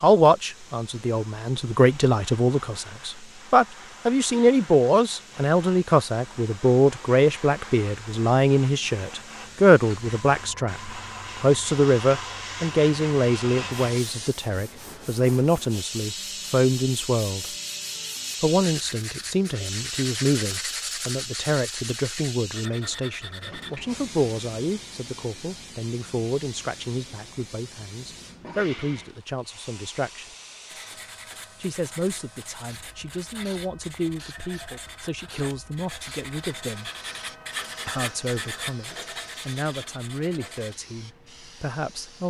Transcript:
"I'll watch," answered the old man, to the great delight of all the Cossacks. "But have you seen any boars?" An elderly Cossack with a broad, greyish-black beard was lying in his shirt, girdled with a black strap, close to the river, and gazing lazily at the waves of the Terek as they monotonously foamed and swirled. For one instant it seemed to him that he was moving, and that the Terek with the drifting wood remained stationary. "Watching for boars, are you?" said the corporal, bending forward and scratching his back with both hands, very pleased at the chance of some distraction. "She says most of the time she doesn't know what to do with the people, so she kills them off to get rid of them. Hard to overcome it. And now that I'm really 13, perhaps I'll